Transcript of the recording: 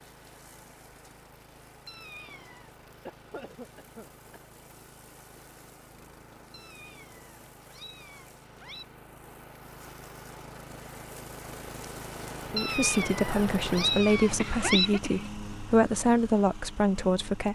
Each was seated upon cushions, a lady of surpassing beauty, who at the sound of the lock sprang towards Fouquet.